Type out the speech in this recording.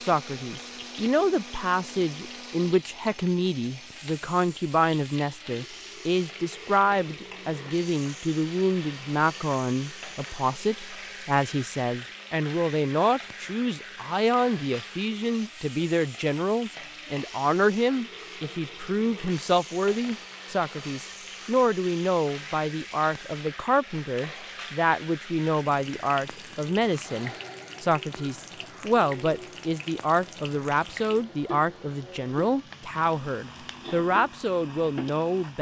Socrates. You know the passage in which Hecamede, the concubine of Nestor, is described as giving to the wounded Machaon a posset, as he says, "And will they not choose Ion the Ephesian to be their general, and honor him if he prove himself worthy?" Socrates. Nor do we know by the art of the carpenter that which we know by the art of medicine. Socrates. Well, but is the art of the rhapsode the art of the general? Cowherd. The rhapsode will know